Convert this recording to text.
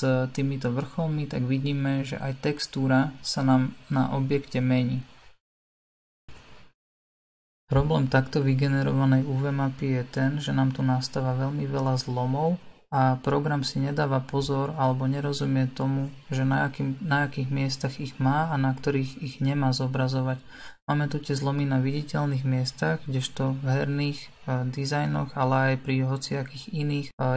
týmito vrcholmi, tak vidíme, že aj textúra sa nám na objekte mení. Problém takto vygenerovanej UV mapy je ten, že nám tu nastáva veľmi veľa zlomov a program si nedáva pozor alebo nerozumie tomu, že na akých miestach ich má a na ktorých ich nemá zobrazovať. Máme tu tie zlomy na viditeľných miestach, kdežto v herných dizajnoch, ale aj pri hociakých iných